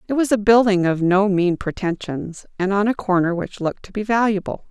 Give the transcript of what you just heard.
It was a building of no mean pretensions, and on a corner which looked to be valuable.